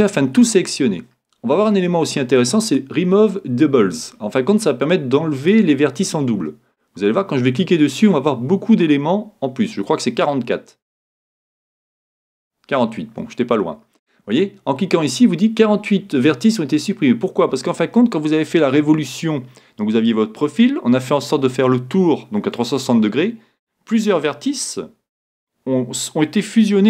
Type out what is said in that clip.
afin de tout sélectionner. On va voir un élément aussi intéressant, c'est Remove Doubles. En fin de compte, ça va permettre d'enlever les vertices en double. Vous allez voir, quand je vais cliquer dessus, on va avoir beaucoup d'éléments en plus. Je crois que c'est 44. 48, bon, je n'étais pas loin. Vous voyez, en cliquant ici, vous dites 48 vertices ont été supprimés. Pourquoi? Parce qu'en fin de compte, quand vous avez fait la révolution, donc vous aviez votre profil, on a fait en sorte de faire le tour, donc à 360 degrés, plusieurs vertices ont été fusionnés